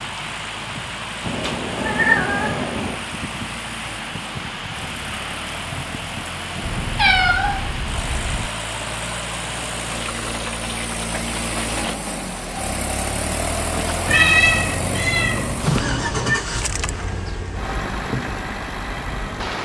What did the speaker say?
(no speech)